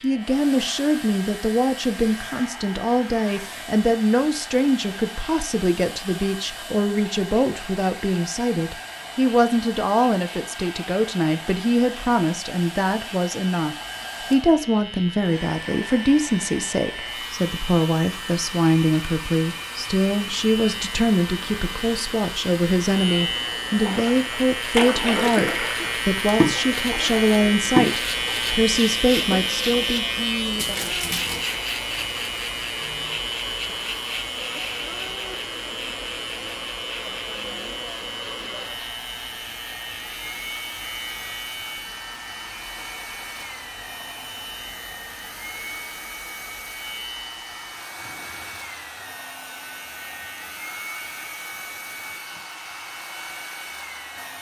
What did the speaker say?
He again assured me that the watch had been constant all day, and that no stranger could possibly get to the beach or reach a boat without being sighted. He wasn't at all in a fit state to go tonight, but he had promised, and that was enough. "He does want them very badly, for decency's sake," said the poor wife, thus winding up her plea. Still, she was determined to keep a close watch over his enemy, and a vague hope filled her heart that whilst she kept Chauvelin in sight, Percy's fate might still be hanging about him.